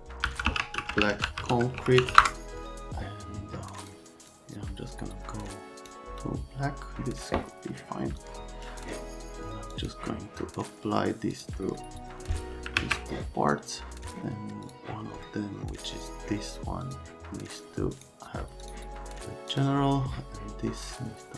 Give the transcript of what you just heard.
black concrete, and yeah, I'm just gonna go to black. This could be fine. I'm just going to apply these two parts, and one of them, which is this one, needs to have the general, and this needs to